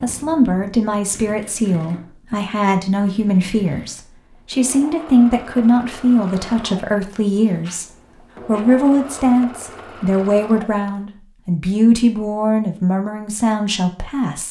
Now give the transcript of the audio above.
A slumber did my spirit seal. I had no human fears. She seemed a thing that could not feel the touch of earthly years. Where rivulets dance, their wayward round, and beauty born of murmuring sound shall pass